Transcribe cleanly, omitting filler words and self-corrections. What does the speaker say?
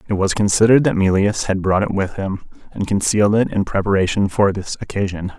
It was considered that Melius had brought it with him and concealed it in preparation for this occasion.